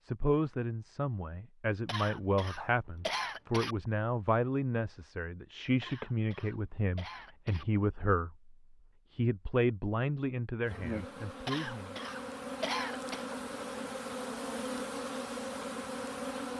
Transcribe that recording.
Suppose that in some way, as it might well have happened, for it was now vitally necessary that she should communicate with him and he with her, he had played blindly into their hands and through him.